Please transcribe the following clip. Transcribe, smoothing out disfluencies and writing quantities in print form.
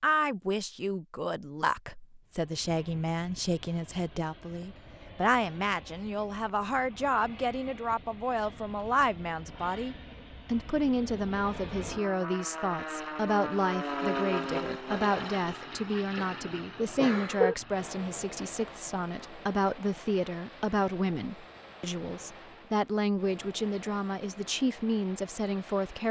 "I wish you good luck," said the Shaggy Man, shaking his head doubtfully. "But I imagine you'll have a hard job getting a drop of oil from a live man's body." And putting into the mouth of his hero these thoughts, about life, the gravedigger, about death, to be or not to be, the same which are expressed in his 66th sonnet, about the theater, about women, visuals, that language which in the drama is the chief means of setting forth characters